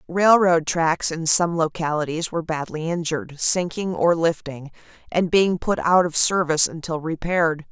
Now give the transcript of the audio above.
Railroad tracks in some localities were badly injured, sinking or lifting, and being put out of service until repaired.